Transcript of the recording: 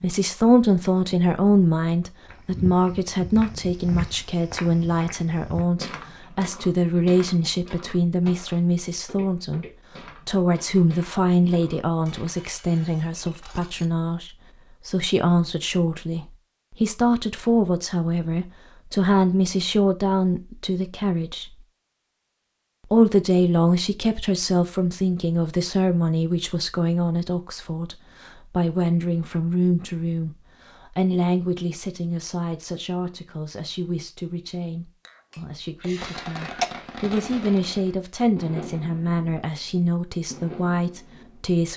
Mrs. Thornton thought in her own mind that Margaret had not taken much care to enlighten her aunt as to the relationship between the Mr. and Mrs. Thornton, towards whom the fine lady aunt was extending her soft patronage, so she answered shortly. He started forwards, however, to hand Mrs. Shaw down to the carriage. All the day long she kept herself from thinking of the ceremony which was going on at Oxford, by wandering from room to room, and languidly setting aside such articles as she wished to retain, as she greeted her. There was even a shade of tenderness in her manner as she noticed the white, tears